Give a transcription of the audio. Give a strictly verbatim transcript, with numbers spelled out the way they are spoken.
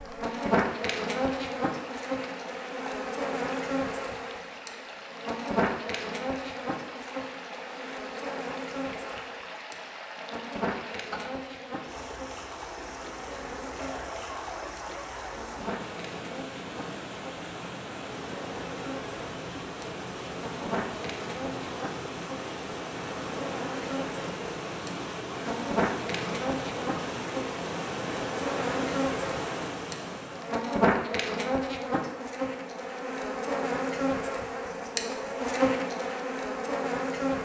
(no speech)